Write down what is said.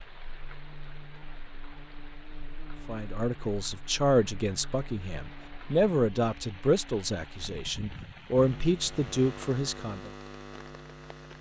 Find articles of charge against Buckingham, never adopted Bristol's accusation or impeached the Duke for his conduct.